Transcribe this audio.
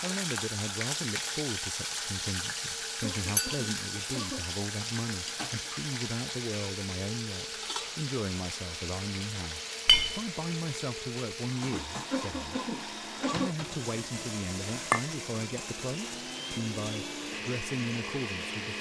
I remembered that I had rather looked forward to such a contingency, thinking how pleasant it would be to have all that money and cruise about the world on my own yacht, enjoying myself as I knew how. If I bind myself to work 1 year, said I, shall I have to wait until the end of that time before I get the clothes? And by dressing in accordance with the